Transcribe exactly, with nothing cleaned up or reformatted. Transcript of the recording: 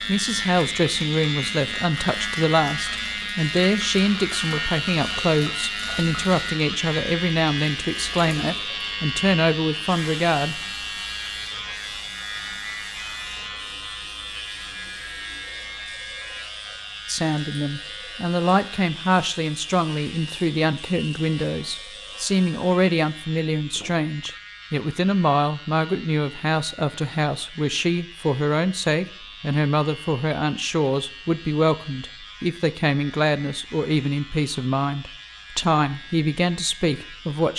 Missus Hale's dressing room was left untouched to the last, and there she and Dixon were packing up clothes and interrupting each other every now and then to exclaim at and turn over with fond regard. Sound in them, and the light came harshly and strongly in through the uncurtained windows, seeming already unfamiliar and strange. Yet within a mile Margaret knew of house after house where she, for her own sake, and her mother for her Aunt Shaw's, would be welcomed, if they came in gladness or even in peace of mind. Time, he began to speak of what